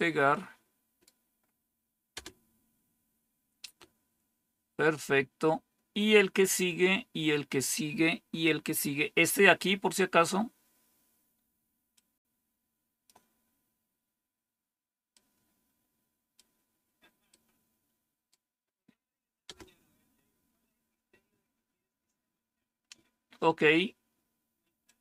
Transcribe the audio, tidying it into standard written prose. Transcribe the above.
pegar. Perfecto. Y el que sigue, y el que sigue, y el que sigue. Este de aquí, por si acaso. Ok.